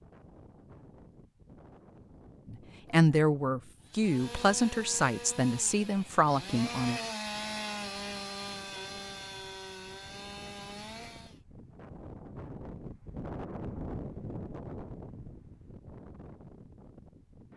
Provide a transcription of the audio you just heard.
And there were few pleasanter sights than to see them frolicking on it.